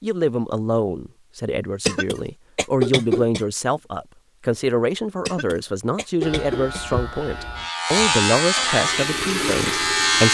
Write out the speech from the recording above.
You leave him alone, said Edward severely, or you'll be blowing yourself up. Consideration for others was not usually Edward's strong point, only Dolores pressed of the key things, and